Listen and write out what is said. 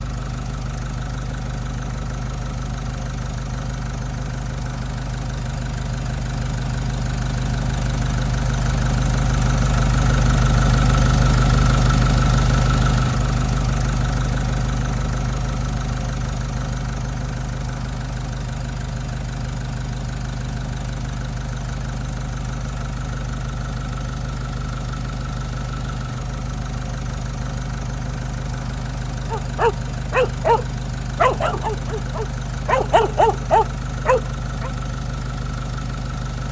(no speech)